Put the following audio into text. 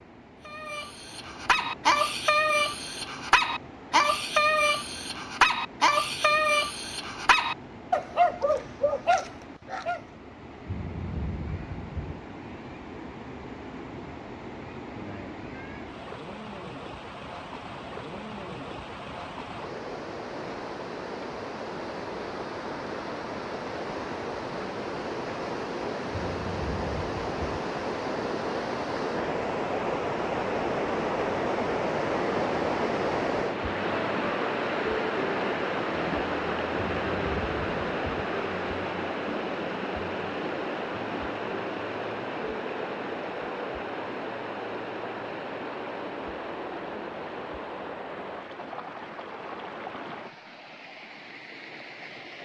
(no speech)